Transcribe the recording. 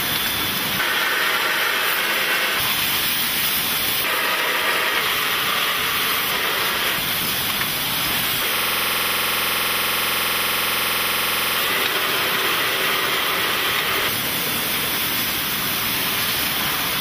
(no speech)